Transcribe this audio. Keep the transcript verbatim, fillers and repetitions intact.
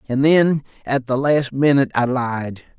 And then, at the last minute, I lied.